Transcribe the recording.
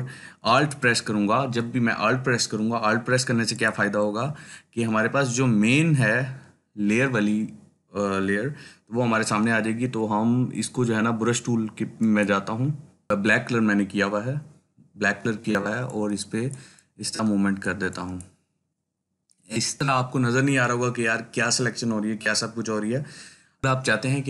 Alt press करूँगा, जब भी मैं Alt प्रेस करूँगा, Alt प्रेस करने से क्या फ़ायदा होगा कि हमारे पास जो मेन है लेयर वाली लेयर तो वो हमारे सामने आ जाएगी। तो हम इसको जो है ना ब्रश टूल के में जाता हूँ, ब्लैक कलर मैंने किया हुआ है, ब्लैक कलर किया हुआ है और इस पर इस तरह मूवमेंट कर देता हूँ। इस तरह आपको नज़र नहीं आ रहा होगा कि यार क्या सिलेक्शन हो रही है, क्या सब कुछ हो रही है। अगर आप चाहते हैं कि